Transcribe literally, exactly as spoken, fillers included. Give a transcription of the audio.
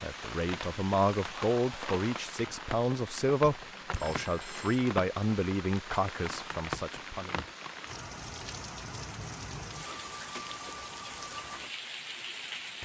at the rate of a mark of gold for each six pounds of silver, thou shalt free thy unbelieving carcass from such punishment.